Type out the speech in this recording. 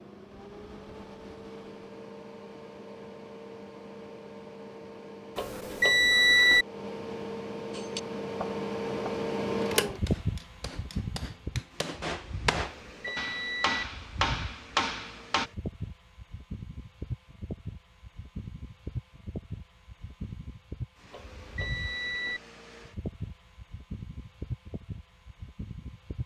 (no speech)